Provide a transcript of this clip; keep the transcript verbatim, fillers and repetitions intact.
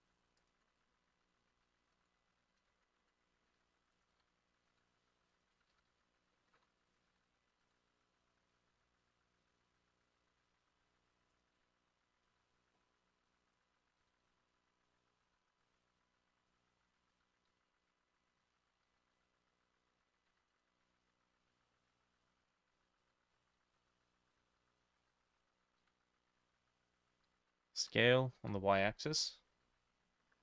Scale on the y-axis.